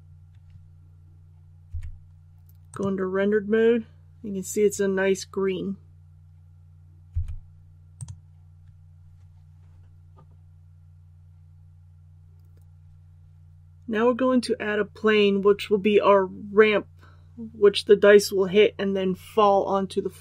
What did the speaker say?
Go into rendered mode. You can see it's a nice green. Now we're going to add a plane, which will be our ramp, which the dice will hit and then fall onto the